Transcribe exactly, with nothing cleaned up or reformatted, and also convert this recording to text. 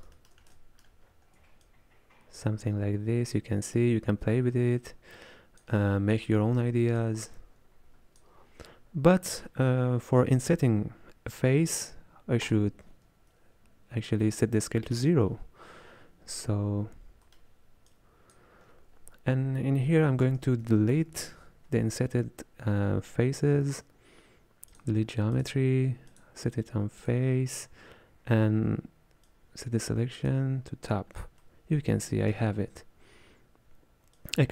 something like this. You can see, you can play with it, uh, make your own ideas. But uh, for insetting a face, I should actually set the scale to zero. So, and in here I'm going to delete the insetted uh, faces, delete geometry, set it on face, and set the selection to top. You can see I have it.